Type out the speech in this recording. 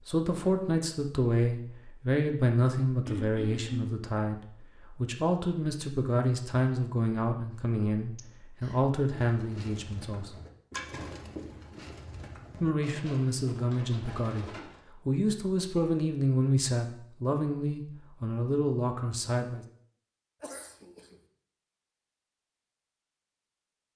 So the fortnight slipped away, varied by nothing but the variation of the tide, which altered Mr. Peggotty's times of going out and coming in, and altered Ham's engagements also. Admiration of Mrs. Gummidge and Peggotty, who used to whisper of an evening when we sat, lovingly, on our little locker side by